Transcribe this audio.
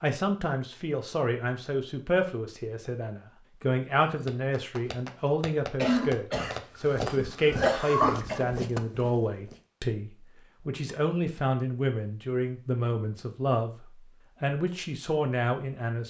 "I sometimes feel sorry I'm so superfluous here," said Anna, going out of the nursery and holding up her skirts so as to escape the plaything standing in the doorway, which is only found in women during the moments of love, and which she saw now in Anna's